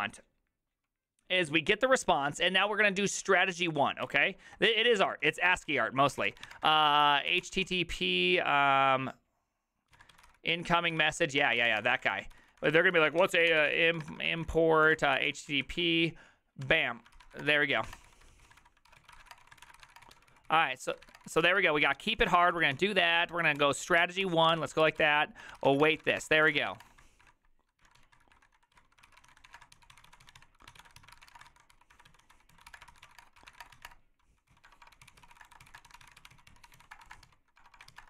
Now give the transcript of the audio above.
is we get the response, and now we're going to do strategy 1, okay? It is art. It's ASCII art, mostly. HTTP, incoming message. Yeah, that guy. They're going to be like, what's a import HTTP? Bam. There we go. All right, so there we go. We got keep it hard. We're going to do that. We're going to go strategy 1. Let's go like that. Await this. There we go.